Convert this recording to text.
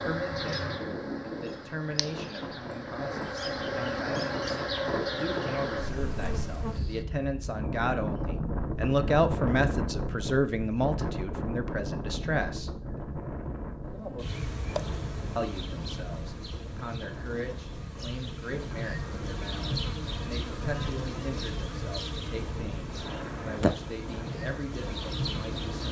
permits to the termination of common causes like nonviolence. Do thou reserve thyself to the attendance on God only, and look out for methods of preserving the multitude from their present distress. Valued themselves upon their courage and claimed great merit for their valor, and they perpetually injured themselves to take pains, by which they deemed every difficulty might be